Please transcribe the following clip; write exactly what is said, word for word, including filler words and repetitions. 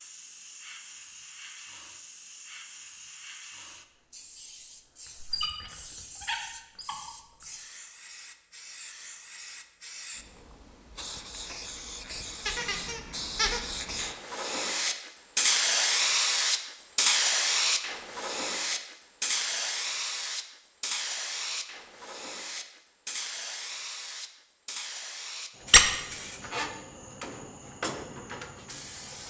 (no speech)